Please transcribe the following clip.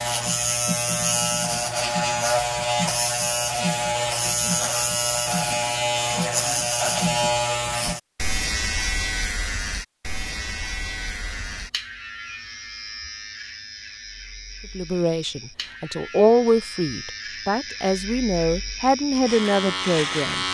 Liberation until all were freed, but as we know, hadn't had another program.